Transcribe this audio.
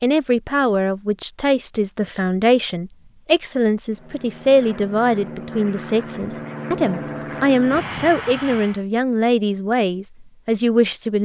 In every power of which taste is the foundation, excellence is pretty fairly divided between the sexes. Madam, I am not so ignorant of young ladies' ways as you wish to believe.